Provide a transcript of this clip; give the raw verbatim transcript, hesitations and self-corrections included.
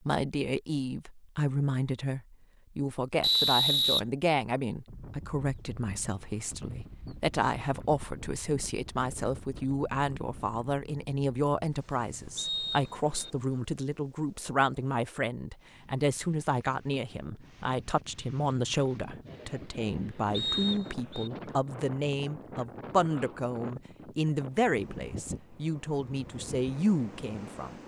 My dear Eve, I reminded her. You forget that I have joined the gang. I mean, I corrected myself hastily. That I have offered to associate myself with you and your father in any of your enterprises. I crossed the room to the little group surrounding my friend, and as soon as I got near him, I touched him on the shoulder, detained by two people of the name of Bundercombe in the very place you told me to say you came from.